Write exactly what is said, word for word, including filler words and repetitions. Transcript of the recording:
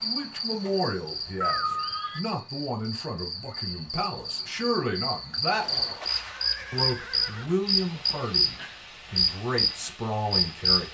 Which memorial, he asked. Not the one in front of Buckingham Palace. Surely not that one. Broke William Hardy in great sprawling character.